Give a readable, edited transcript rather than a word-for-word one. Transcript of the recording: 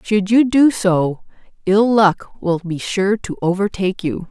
Should you do so, ill luck will be sure to overtake you.